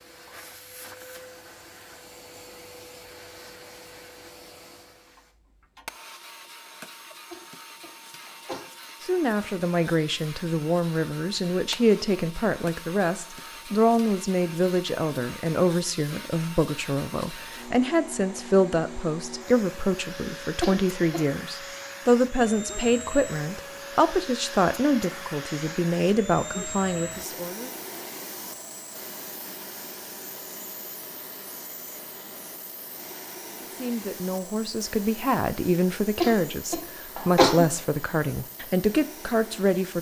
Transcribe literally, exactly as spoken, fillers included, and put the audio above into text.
Soon after the migration to the warm rivers, in which he had taken part like the rest, Dron was made village elder and overseer of Bogucharovo, and had since filled that post irreproachably for twenty-three years. Though the peasants paid quit rent, Alpatich thought no difficulty would be made about complying with his order. It seemed that no horses could be had, even for the carriages, much less for the carting, and to get carts ready for